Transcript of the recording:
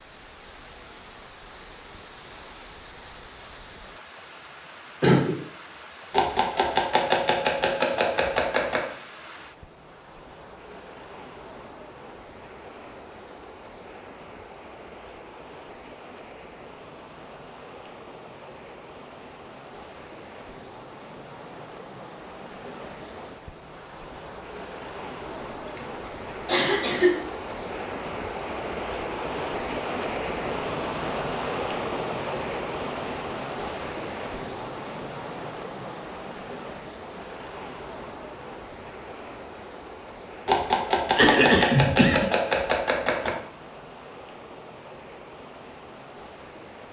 (no speech)